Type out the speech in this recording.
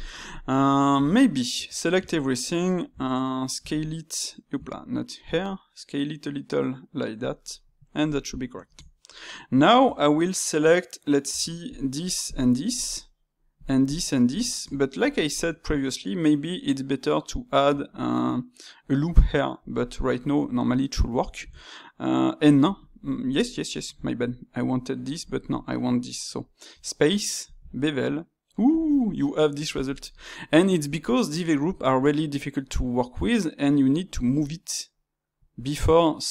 Maybe select everything, scale it, not here, scale it a little like that, and that should be correct. Now I will select, let's see, this and this, and this and this, but like I said previously, maybe it's better to add a loop here, but right now normally it should work. And no, yes, my bad, I wanted this, but no, I want this. So space, bevel, ooh, you have this result. And it's because DV group are really difficult to work with, and you need to move it before